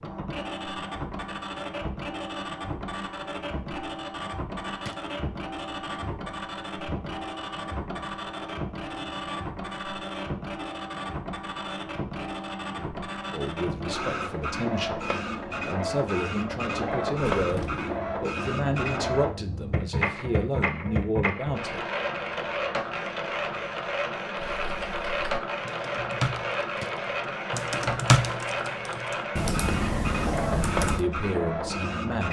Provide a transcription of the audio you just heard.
With respectful attention, and Sutherland tried to put in a word, but the man interrupted them as if he alone knew all about it. The appearance of a man